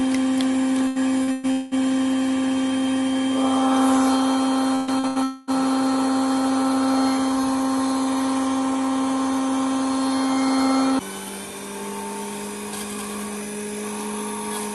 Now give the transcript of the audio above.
(no speech)